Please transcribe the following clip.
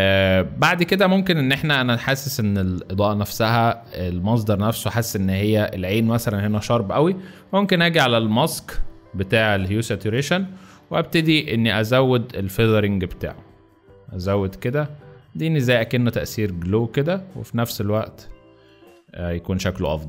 بعد كده ممكن ان انا حاسس ان الاضاءه نفسها المصدر نفسه حاسس ان هي العين مثلا هنا شارب قوي، ممكن اجي على الماسك بتاع الهيو ساتوريشن وابتدي اني ازود الفيذرنج بتاعه، ازود كده ديني زي اكنه تأثير جلو كده، وفي نفس الوقت يكون شكله افضل.